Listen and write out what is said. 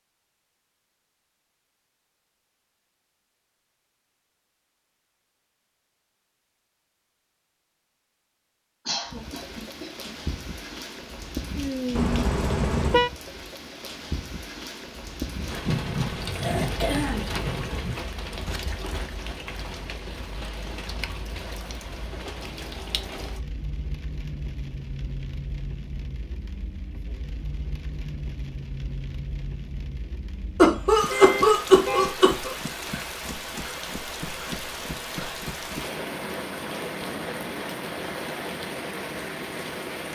(no speech)